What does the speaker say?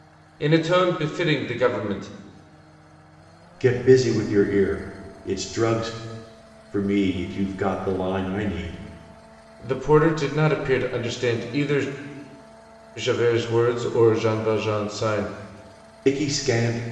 in a tone befitting the government. Get busy with your ear. It's drugs for me if you've got the line I need. The porter did not appear to understand either Javert's words or Jean Valjean's sign. Icky scanned